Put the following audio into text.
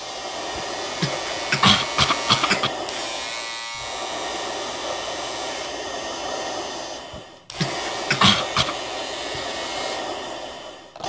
(no speech)